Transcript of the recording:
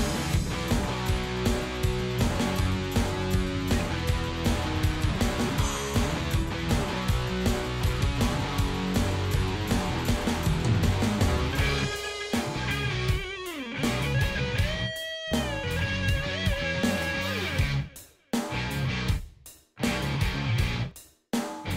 (no speech)